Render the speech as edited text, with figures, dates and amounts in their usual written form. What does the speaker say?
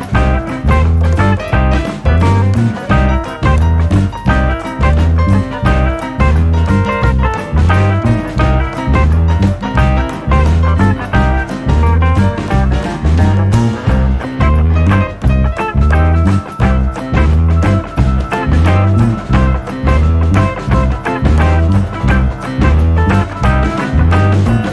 (no speech)